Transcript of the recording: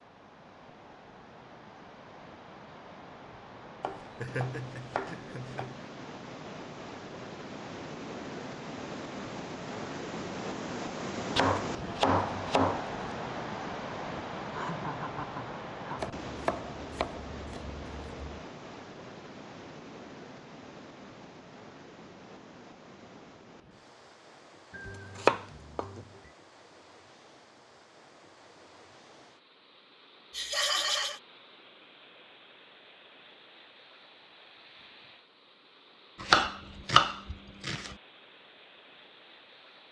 (no speech)